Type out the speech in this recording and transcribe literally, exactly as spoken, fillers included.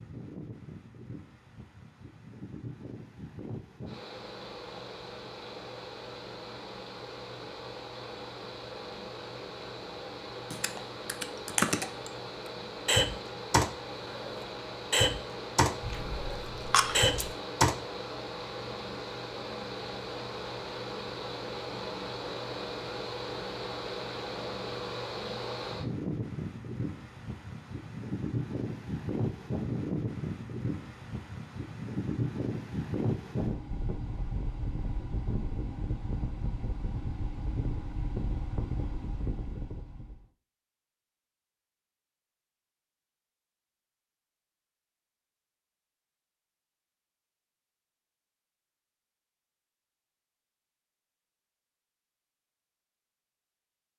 (no speech)